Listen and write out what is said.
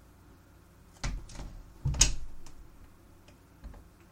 (no speech)